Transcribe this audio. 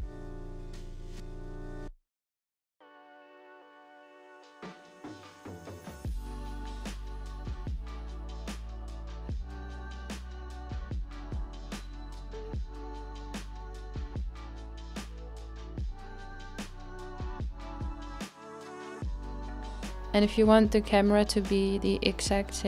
And if you want the camera to be the exact